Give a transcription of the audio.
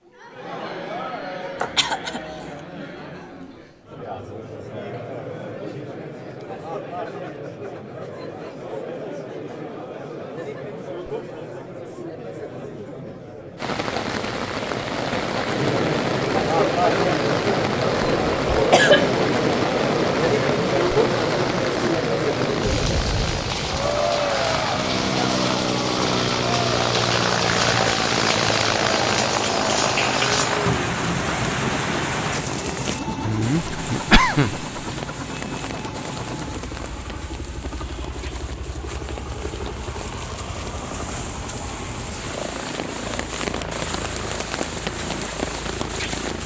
(no speech)